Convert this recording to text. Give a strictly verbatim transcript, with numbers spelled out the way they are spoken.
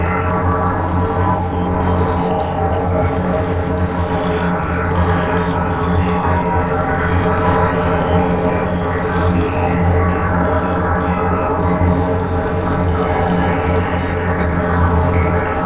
(no speech)